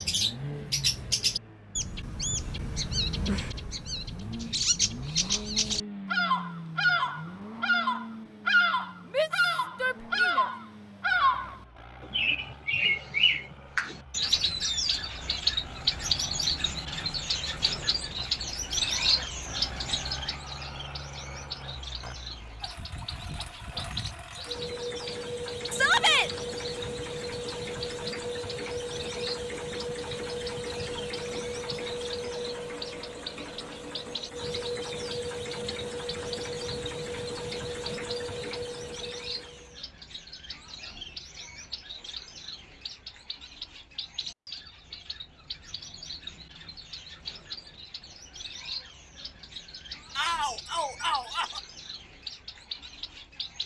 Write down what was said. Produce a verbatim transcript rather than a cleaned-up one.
Ow, ow, ow, ow.